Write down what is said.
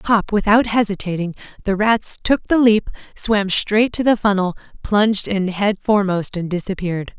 Hop, without hesitating, the rats took the leap, swam straight to the funnel, plunged in head foremost, and disappeared.